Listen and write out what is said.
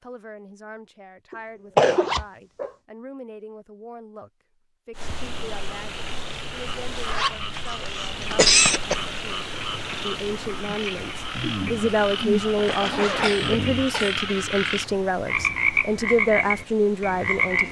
Tulliver in his armchair, tired with a long ride, and ruminating with a worn look, fixed deeply on Maggie, who was bending over the cellar of the ancient monuments. Isabel occasionally offered to introduce her to these interesting relics, and to give their afternoon drive in antiquity.